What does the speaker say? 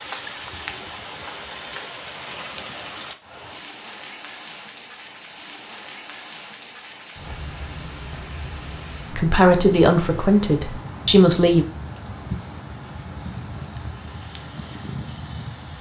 Comparatively unfrequented. She must leave.